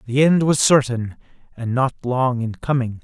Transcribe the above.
The end was certain, and not long in coming.